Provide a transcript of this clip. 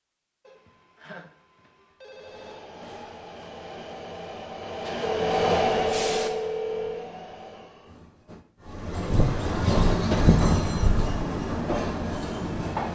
(no speech)